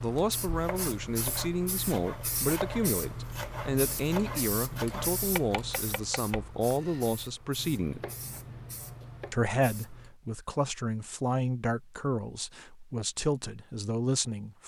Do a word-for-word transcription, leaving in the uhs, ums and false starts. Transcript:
The loss per revolution is exceedingly small, but it accumulates, and at any era the total loss is the sum of all the losses preceding it. Her head, with clustering flying dark curls, was tilted as though listening